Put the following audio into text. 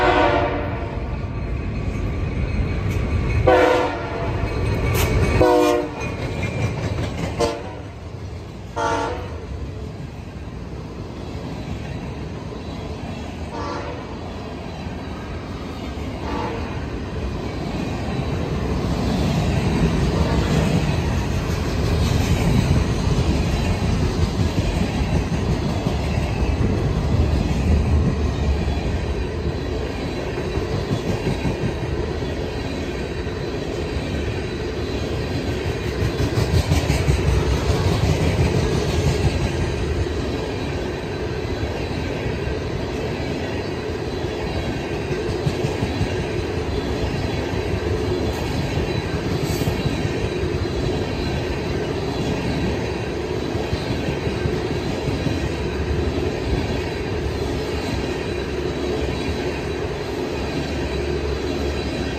(no speech)